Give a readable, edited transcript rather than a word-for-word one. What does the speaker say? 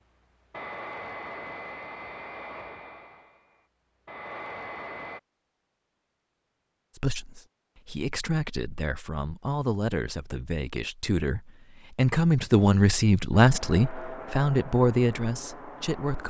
He extracted therefrom all the letters of the vaguish tutor, and coming to the one received lastly, found it bore the address Chitworth